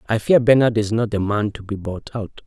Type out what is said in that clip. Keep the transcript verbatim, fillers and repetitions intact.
I fear Bernard is not the man to be bought out.